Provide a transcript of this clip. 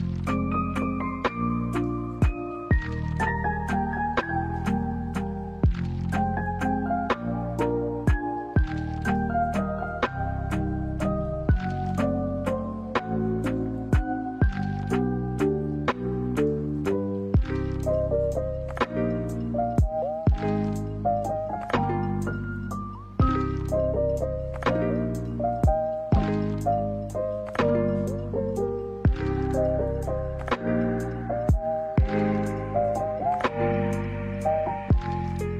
(no speech)